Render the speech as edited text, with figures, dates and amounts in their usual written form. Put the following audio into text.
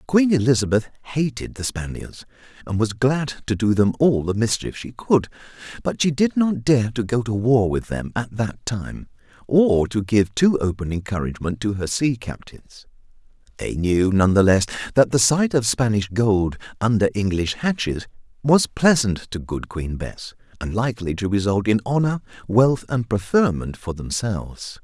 Queen Elizabeth hated the Spaniards, and was glad to do them all the mischief she could, but she did not dare to go to war with them at that time, or to give too open encouragement to her sea captains. They knew, nonetheless, that the sight of Spanish gold under English hatches was pleasant to good Queen Bess, and likely to result in honour, wealth, and preferment for themselves.